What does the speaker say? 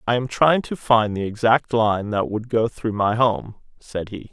"I am trying to find the exact line that would go through my home," said he.